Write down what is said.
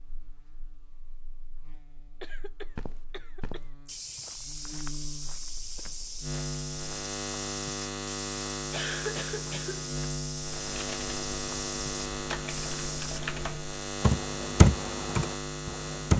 (no speech)